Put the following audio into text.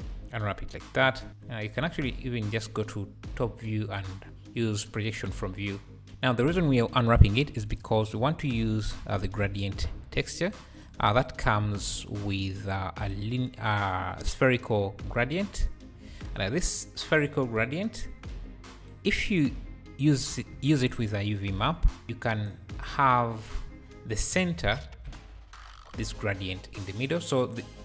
unwrap it like that. You can actually even just go to top view and use projection from view. Now the reason we are unwrapping it is because we want to use the gradient texture that comes with a spherical gradient. And this spherical gradient, if you use it with a UV map, you can have the center, this gradient in the middle. So